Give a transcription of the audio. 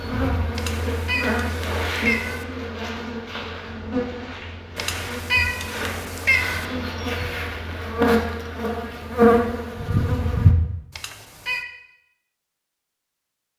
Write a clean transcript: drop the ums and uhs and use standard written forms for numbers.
(no speech)